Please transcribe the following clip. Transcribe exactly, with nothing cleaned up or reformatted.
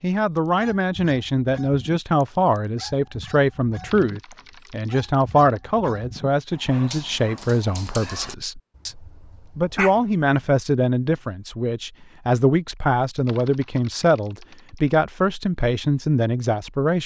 He had the right imagination that knows just how far it is safe to stray from the truth, and just how far to color it so as to change its shape for his own purposes. But to all he manifested an indifference which, as the weeks passed and the weather became settled, begot first impatience and then exasperation.